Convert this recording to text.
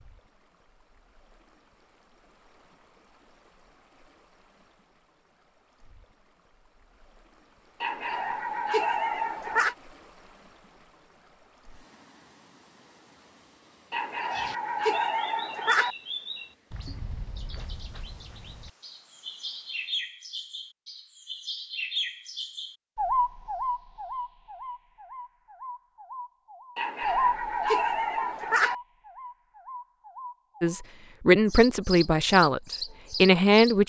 Written principally by Charlotte, in a hand which